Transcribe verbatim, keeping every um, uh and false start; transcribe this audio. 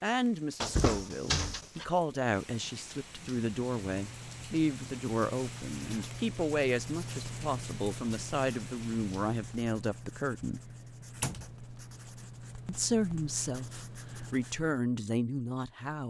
And Missus Scoville, he called out as she slipped through the doorway. Leave the door open, and keep away as much as possible from the side of the room where I have nailed up the curtain. Sir himself returned they knew not how.